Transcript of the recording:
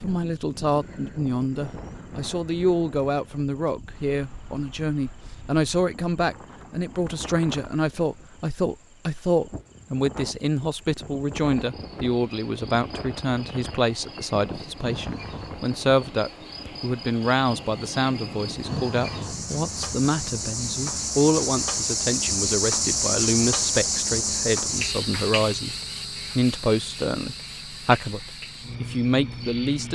For my little tartan yonder, I saw the yawl go out from the rock here on a journey, and I saw it come back, and it brought a stranger, and I thought... And with this inhospitable rejoinder, the orderly was about to return to his place at the side of his patient, when Servadac, who had been roused by the sound of voices, called out, "What's the matter, Benzu?" All at once his attention was arrested by a luminous speck straight ahead on the southern horizon. He interposed sternly, "Hakkabut, if you make the least